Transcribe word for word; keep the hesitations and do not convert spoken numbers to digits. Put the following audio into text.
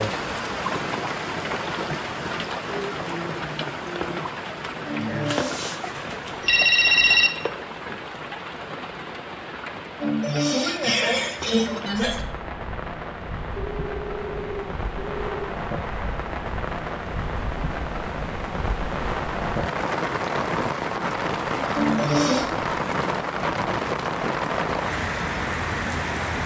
(no speech)